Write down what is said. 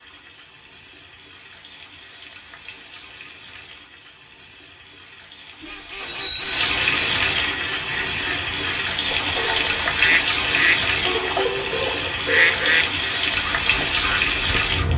(no speech)